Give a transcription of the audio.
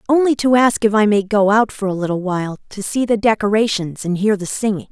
only to ask if I may go out for a little while to see the decorations and hear the singing.